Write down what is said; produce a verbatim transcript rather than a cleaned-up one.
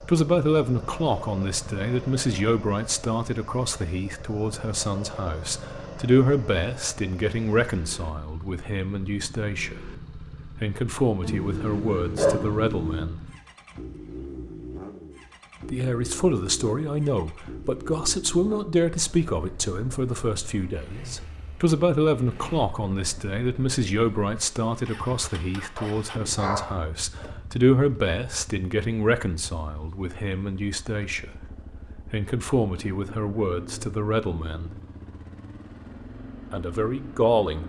It was about eleven o'clock on this day that Missus Yeobright started across the heath towards her son's house to do her best in getting reconciled with him and Eustacia, in conformity with her words to the Reddlemen. The air is full of the story, I know, but gossips will not dare to speak of it to him for the first few days. It was about eleven o'clock on this day that Missus Yeobright started across the heath towards her son's house to do her best in getting reconciled with him and Eustacia, in conformity with her words to the Reddlemen. And a very galling